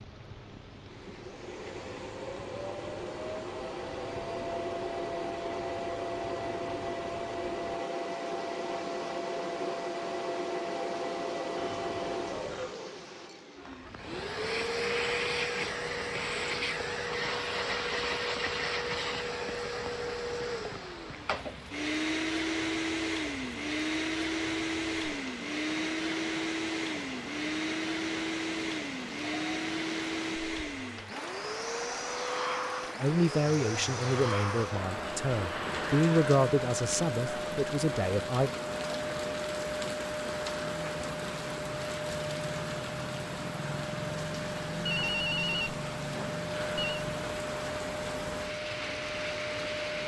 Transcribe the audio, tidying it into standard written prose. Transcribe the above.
Only variation in the remainder of my term, being regarded as a Sabbath, which was a day of idle.